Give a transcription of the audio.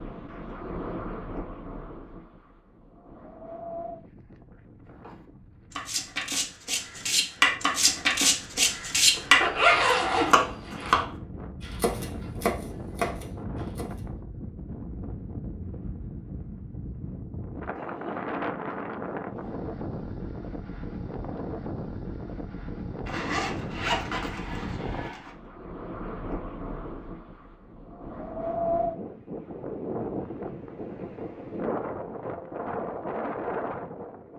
(no speech)